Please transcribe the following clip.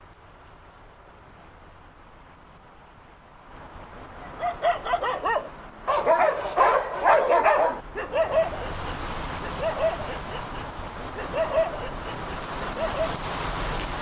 (no speech)